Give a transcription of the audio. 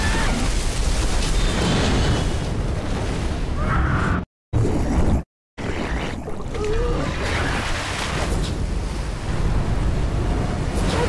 (no speech)